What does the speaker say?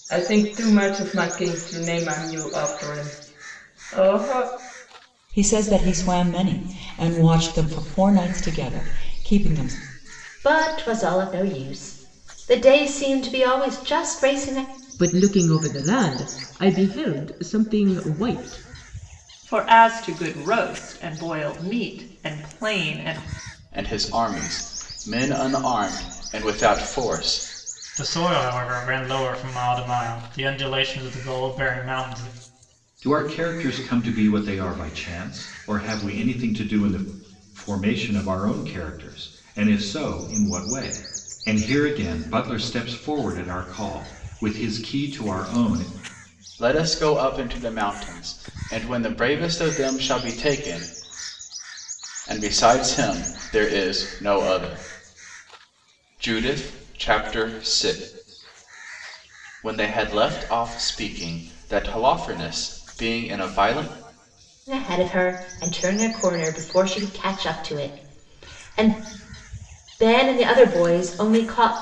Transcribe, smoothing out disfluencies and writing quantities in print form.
I think too much of my king to name my mule after him. Oh. He says that he swam many and watched them for 4 nights together, keeping them. But 'twas all of no use. The days seemed to be always just racing. But looking over the land, I beheld something white. For as to good roast and boiled meat and plain and his armies, men unarmed and without force. The soil, however, ran lower from mile to mile, the undulations of the gold-bearing mountains. Do our characters come to be what they are by chance, or have we anything to do in the formation of our own characters, and if so, in what way? And here again, Butler steps forward at our call, with his key to our own. Let us go up into the mountains, and when the bravest of them shall be taken, and besides him there is no other. Judith, Chapter 6. When they had left off speaking, that Holofernes, being in a violent ahead of her and turning a corner before she could catch up to it, and Ben and the other boys only caught